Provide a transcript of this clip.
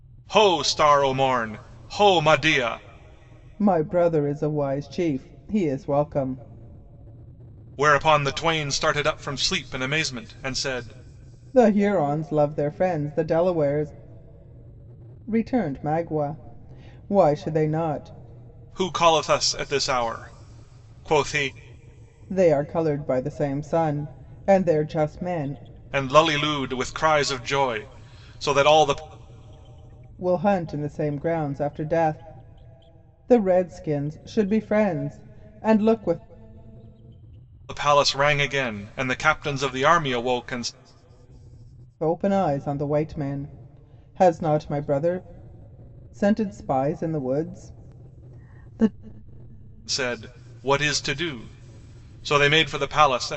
Ho, Star o' Morn! Ho, Madia!" "My brother is a wise chief. He is welcome." Whereupon the twain started up from sleep in amazement, and said, "The Hurons love their friends the Delawares." Returned Magua, "Why should they not?" "Who calleth us at this hour?" Quoth he, "They are colored by the same sun, and they're just men." And lullilooed with cries of joy, so that all the "will hunt in the same grounds after death. The redskins should be friends, and look with." The palace rang again, and the captains of the army awoke and open eyes on the white men. "Has not my brother scented spies in the woods?" The said, "What is to do?" So they made for the palace.